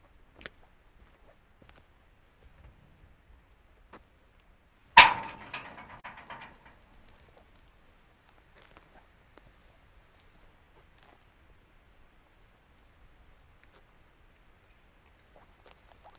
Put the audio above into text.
(no speech)